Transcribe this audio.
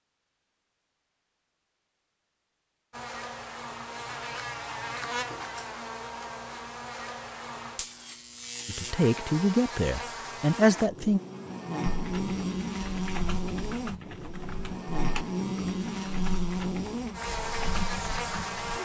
Take till you get there. And as that thing